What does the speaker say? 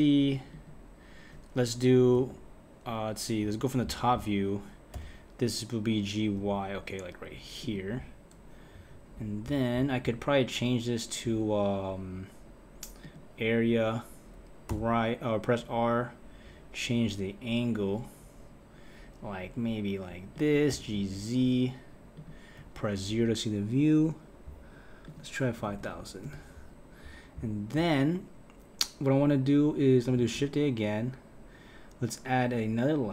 let's do, let's see, let's go from the top view. This will be GY, okay, like right here. And then I could probably change this to area, right, or press R, change the angle, like maybe like this, GZ, press 0 to see the view. Let's try 5,000. And then what I want to do is, let me do Shift A again. Let's add another line.